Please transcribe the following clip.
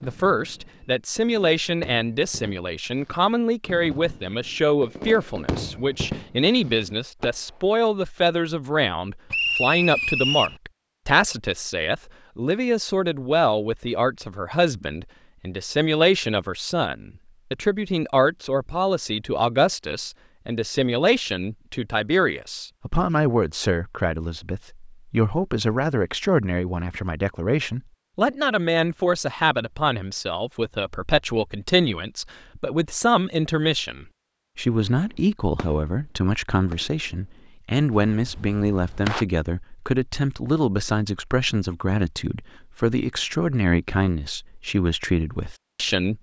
The first, that simulation and dissimulation commonly carry with them a show of fearfulness, which, in any business, doth spoil the feathers of round, flying up to the mark. Tacitus saith, Livia sorted well with the arts of her husband, and dissimulation of her son, attributing arts or policy to Augustus, and dissimulation to Tiberius. Upon my word, sir, cried Elizabeth, your hope is a rather extraordinary one after my declaration. Let not a man force a habit upon himself with a perpetual continuance, but with some intermission. She was not equal, however, to much conversation, and when Miss Bingley left them together, could attempt little besides expressions of gratitude for the extraordinary kindness she was treated with.